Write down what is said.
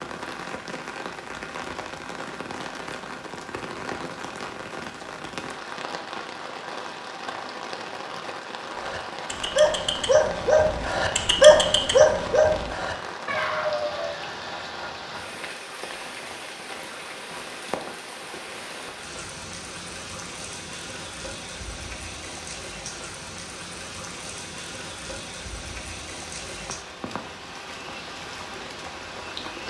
(no speech)